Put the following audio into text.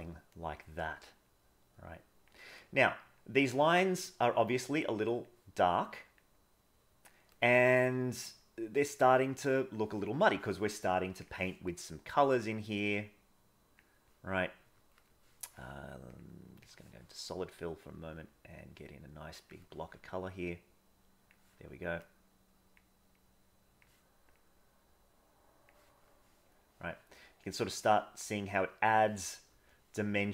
like that, right? Now, these lines are obviously a little dark, and they're starting to look a little muddy because we're starting to paint with some colors in here, right? I'm just going to go into solid fill for a moment and get in a nice big block of color here. There we go. Right, you can sort of start seeing how it adds dimension